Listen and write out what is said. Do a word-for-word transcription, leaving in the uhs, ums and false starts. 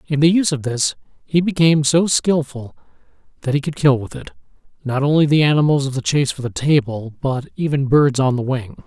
In the use of this, he became so skillful that he could kill with it, not only the animals of the chase for the table, but even birds on the wing.